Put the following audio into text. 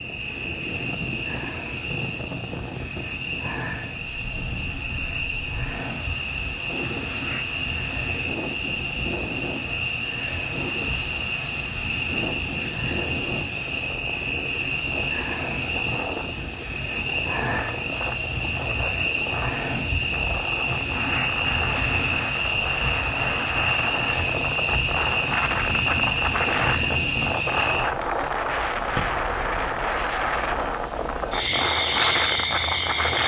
(no speech)